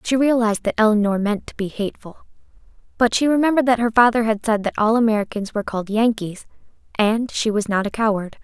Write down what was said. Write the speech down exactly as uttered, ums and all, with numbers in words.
She realized that Eleanor meant to be hateful. But she remembered that her father had said that all Americans were called Yankees, and she was not a coward.